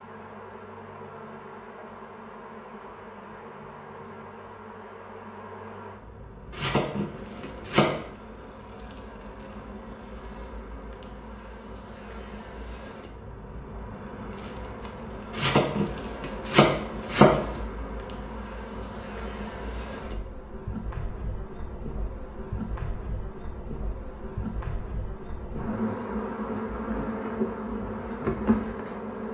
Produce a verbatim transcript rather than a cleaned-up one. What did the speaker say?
(no speech)